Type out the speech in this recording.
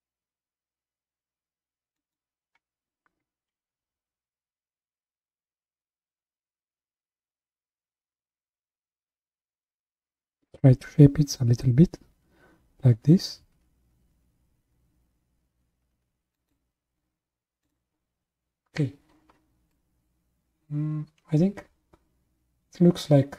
Try to shape it a little bit like this. Okay. I think it looks like